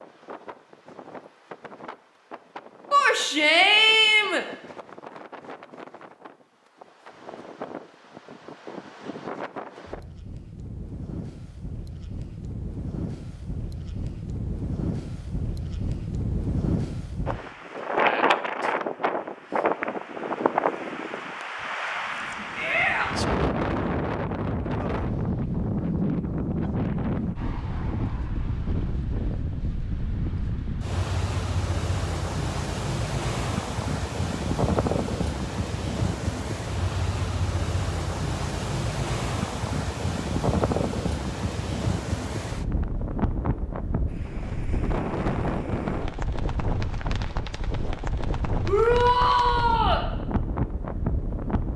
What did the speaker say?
For shame!